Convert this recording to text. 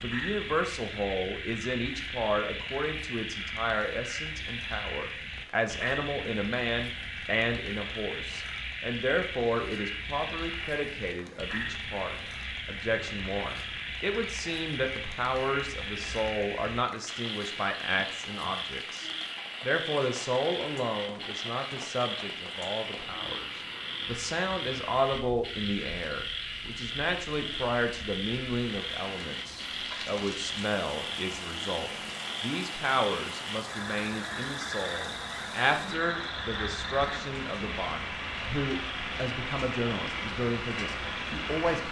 For the universal whole is in each part according to its entire essence and power, as animal in a man and in a horse, and therefore it is properly predicated of each part. Objection 1. It would seem that the powers of the soul are not distinguished by acts and objects. Therefore the soul alone is not the subject of all the powers. The sound is audible in the air, which is naturally prior to the mingling of elements, of which smell is the result. These powers must remain in the soul after the destruction of the body. Who has become a journalist is very interesting. He always